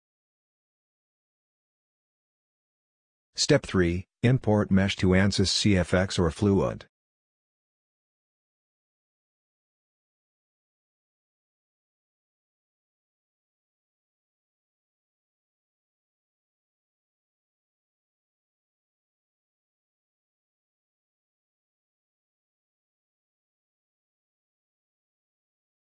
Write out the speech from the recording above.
Step 3, import mesh to ANSYS CFX or Fluent.